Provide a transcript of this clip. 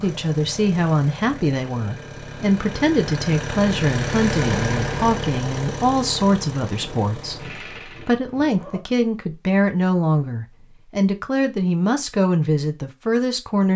each other see how unhappy they were, and pretended to take pleasure in hunting and hawking and all sorts of other sports. But at length the king could bear it no longer, and declared that he must go and visit the furthest corners